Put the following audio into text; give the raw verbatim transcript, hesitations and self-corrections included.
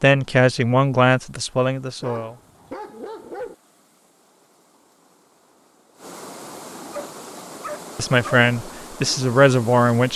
Then, casting one glance at the swelling of the soil, "Yes, my friend, this is a reservoir in which